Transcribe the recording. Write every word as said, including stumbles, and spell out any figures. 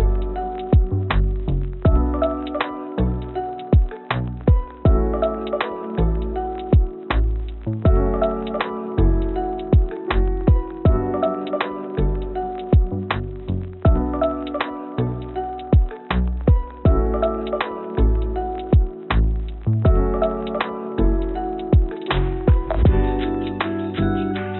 (no speech)